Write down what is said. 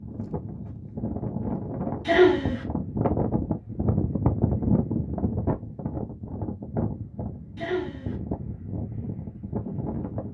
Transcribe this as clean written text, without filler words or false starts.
(no speech)